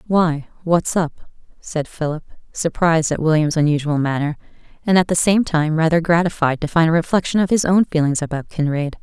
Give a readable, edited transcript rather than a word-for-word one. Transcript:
"Why, what's up?" said Philip, surprised at William's unusual manner, and at the same time rather gratified to find a reflection of his own feelings about Kinraid.